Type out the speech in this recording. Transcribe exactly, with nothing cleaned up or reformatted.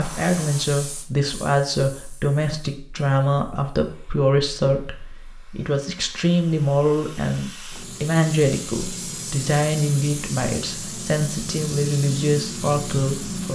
adventure. This was a domestic drama of the purest sort. It was extremely moral and evangelical, designed indeed by its sensitively religious author